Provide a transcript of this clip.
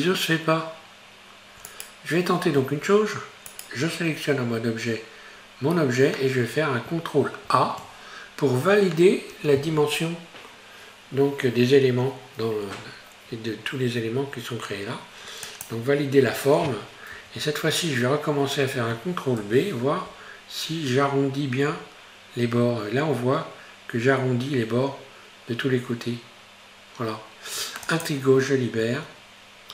Je sais pas. Je vais tenter donc une chose. Je sélectionne en mode objet mon objet et je vais faire un CTRL A pour valider la dimension donc des éléments, de tous les éléments qui sont créés là. Donc valider la forme. Et cette fois-ci, je vais recommencer à faire un CTRL B, voir si j'arrondis bien les bords. Et là, on voit que j'arrondis les bords de tous les côtés. Voilà. Un clic gauche, je libère.